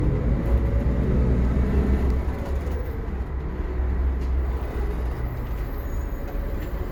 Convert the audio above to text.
(no speech)